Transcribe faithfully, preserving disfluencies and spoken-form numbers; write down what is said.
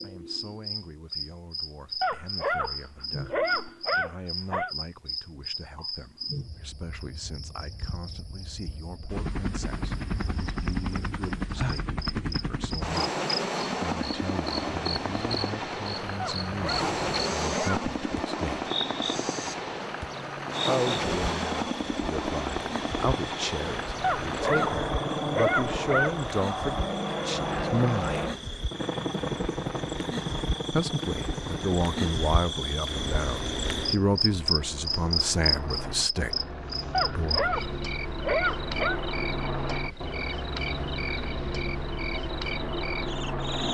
I am so angry with the Yellow Dwarf and the Fairy of the Dead that I am not likely to wish to help them, especially since I constantly see your poor princess, beauty and goodness, making pity for so much. And I tell you that if you have confidence in me, I will help you to escape. Oh, dear, he replied, I'll be charity. You take her, but be sure and don't forget she's mine. Presently, after walking wildly up and down, he wrote these verses upon the sand with his stick.